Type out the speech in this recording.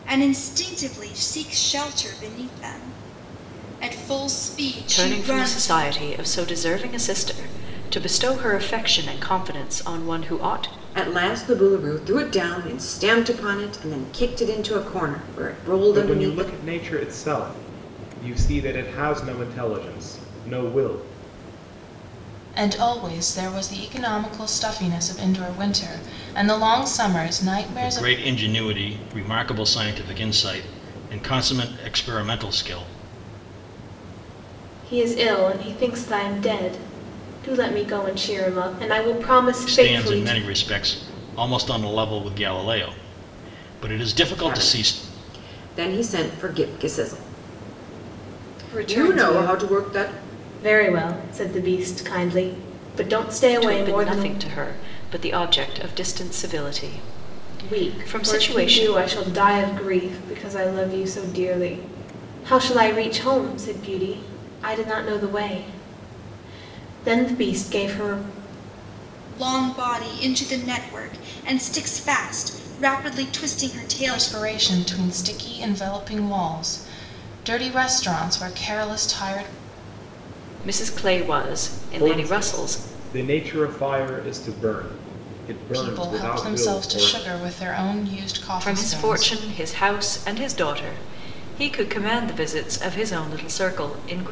and instinctively seeks shelter beneath them. At full speed, turning from the society of so deserving a sister, to bestow her affection and confidence on one who ought. At last the Boolooroo threw it down and stamped upon it and then kicked it into a corner where it rolled underneath. But when you look at nature itself, you see that it has no intelligence, no will. And always there was the economical stuffiness of indoor winter, and the long summers, nightmares of great ingenuity, remarkable scientific insight, and consummate experimental skill. He is ill, and he thinks that I am dead. Do let me go and cheer him up, and I will promise faithfully. Stands in many respects almost on a level with Galileo, but it is difficult to see. Then he sent for Ghip Ghisizzle. You know how to work that. Very well, said the beast kindly, but don't stay away more than nothing to her, but the object of distant civility. Weak. From situation, if you do, I shall die of grief because I love you so dearly. How shall I reach home? Said Beauty. I did not know the way. Then the beast gave her long body into the network and sticks fast, rapidly twisting her tail. Perspiration between sticky, enveloping walls, dirty restaurants where careless, tired. Mrs. Clay was, in Lady Russell's. The nature of fire is to burn. It burns people helped themselves to sugar with their own used coffee From his fortune, his house, and his daughter, he could command the visits of his own little circle in